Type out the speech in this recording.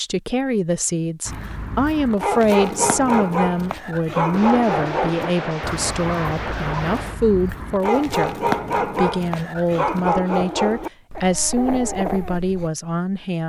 to carry the seeds, I am afraid some of them would never be able to store up enough food for winter, began Old Mother Nature as soon as everybody was on hand.